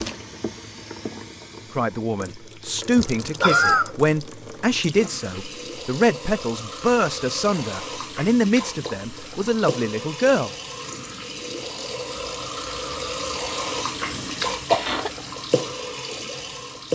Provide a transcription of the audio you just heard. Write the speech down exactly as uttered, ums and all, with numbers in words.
cried the woman, stooping to kiss it, when, as she did so, the red petals burst asunder, and in the midst of them was a lovely little girl.